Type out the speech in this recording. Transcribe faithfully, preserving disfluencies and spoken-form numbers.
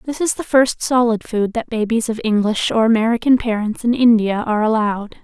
This is the first solid food that babies of English or American parents in India are allowed.